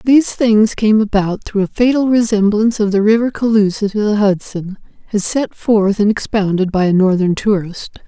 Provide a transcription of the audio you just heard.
These things came about through a fatal resemblance of the river Calusa to the Hudson, as set forth and expounded by a northern tourist.